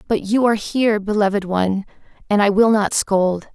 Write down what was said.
But you are here, beloved one, and I will not scold.